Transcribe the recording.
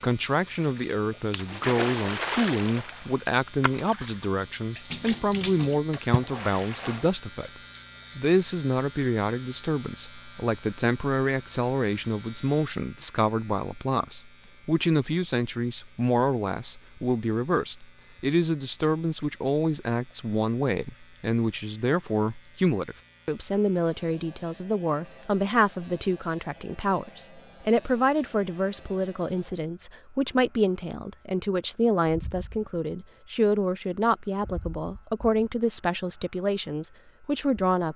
Contraction of the Earth as it goes on cooling would act in the opposite direction and probably more than counterbalance the dust effect. This is not a periodic disturbance, like the temporary acceleration of its motion discovered by Laplace, which in a few centuries, more or less, will be reversed. It is a disturbance which always acts one way, and which is therefore cumulative. Troops and the military details of the war on behalf of the two contracting powers, and it provided for diverse political incidents which might be entailed, and to which the alliance thus concluded should or should not be applicable according to the special stipulations which were drawn up